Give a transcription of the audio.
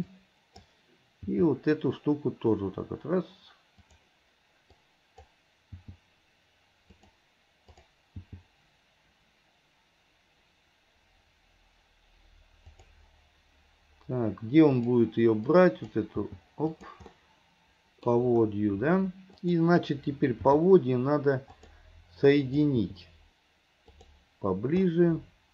И вот эту штуку тоже вот так вот раз. Так, где он будет ее брать? Вот эту, оп, поводью, да? И значит теперь поводье надо соединить поближе.